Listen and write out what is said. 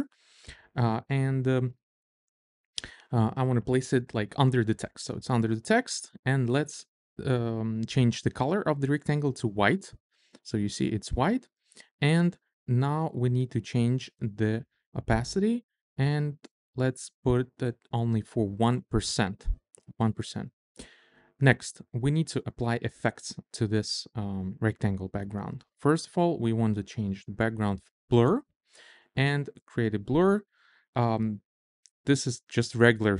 and I want to place it like under the text. So it's under the text, and let's change the color of the rectangle to white. So you see it's white, and now we need to change the opacity, and let's put that only for 1%. Next, we need to apply effects to this rectangle background. First of all, we want to change the background blur and create a blur. This is just regular